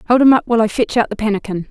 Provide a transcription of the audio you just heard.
Hold 'em up while I fetch out the pannikin.